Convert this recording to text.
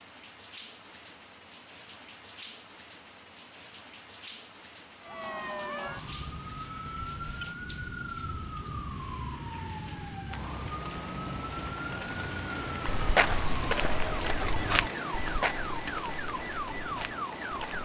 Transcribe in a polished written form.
(no speech)